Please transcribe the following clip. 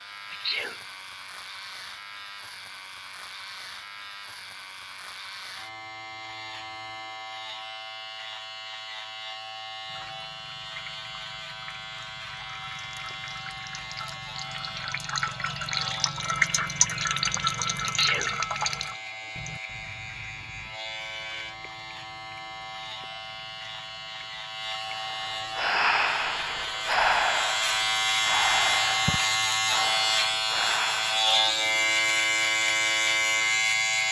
Begin.